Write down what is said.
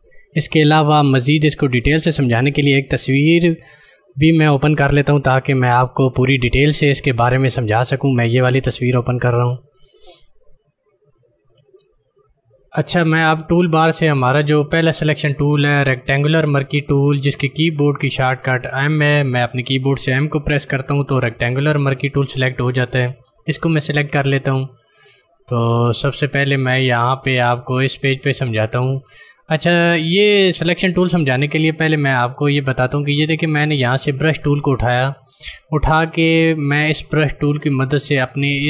इसके अलावा मज़ीद इसको डिटेल से समझाने के लिए एक तस्वीर भी मैं ओपन कर लेता हूँ ताकि मैं आपको पूरी डिटेल से इसके बारे में समझा सकूँ। मैं ये वाली तस्वीर ओपन कर रहा हूँ। अच्छा, मैं अब टूल बार से हमारा जो पहला सिलेक्शन टूल है रेक्टेंगुलर मर्की टूल, जिसके कीबोर्ड की शॉर्टकट M है, मैं अपने कीबोर्ड से M को प्रेस करता हूँ तो रेक्टेंगुलर मर्की टूल सिलेक्ट हो जाता है। इसको मैं सिलेक्ट कर लेता हूँ। तो सबसे पहले मैं यहाँ पे आपको इस पेज पे समझाता हूँ। अच्छा, ये सिलेक्शन टूल समझाने के लिए पहले मैं आपको ये बताता हूँ कि ये देखिए मैंने यहाँ से ब्रश टूल को उठा के मैं इस ब्रश टूल की मदद से अपनी